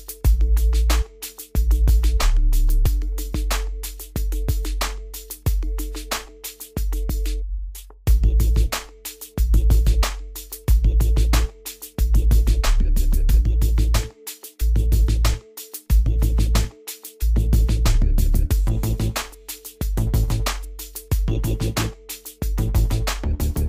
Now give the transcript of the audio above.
(no speech)